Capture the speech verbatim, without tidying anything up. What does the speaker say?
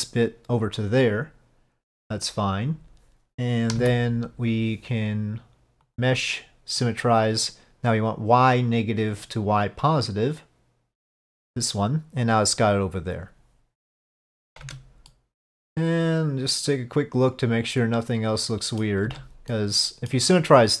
bit over to there. That's fine. And then we can mesh symmetrize. Now we want y negative to y positive. This one. And now it's got it over there. And just take a quick look to make sure nothing else looks weird. Because if you symmetrize